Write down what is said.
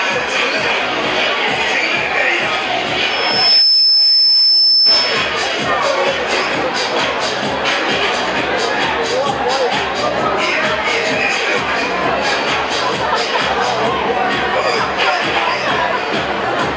(no speech)